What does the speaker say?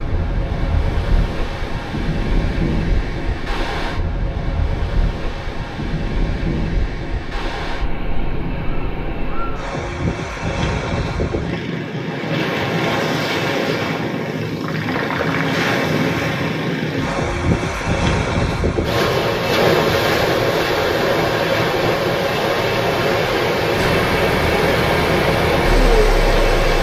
(no speech)